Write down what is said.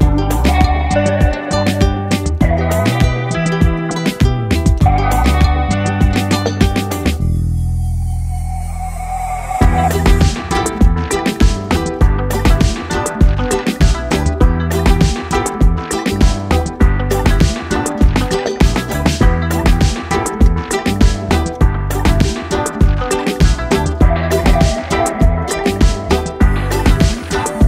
(no speech)